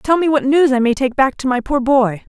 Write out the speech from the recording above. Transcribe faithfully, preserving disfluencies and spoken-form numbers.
Tell me what news I may take back to my poor boy."